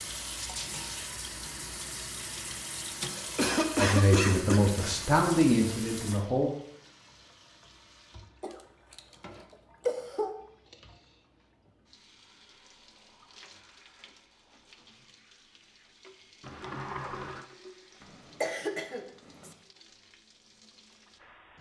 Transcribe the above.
Combination with the most astounding incident in the whole.